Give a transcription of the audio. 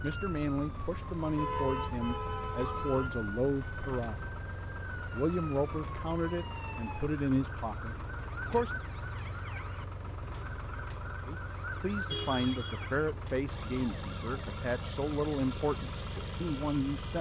Mr. Manley pushed the money towards him as towards a loaf prize. William Roper counted it and put it in his pocket. Of course, pleased to find that the ferret-faced gamekeeper attached so little importance to any one use